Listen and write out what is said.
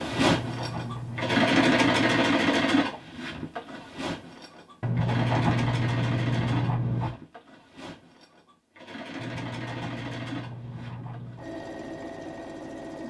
(no speech)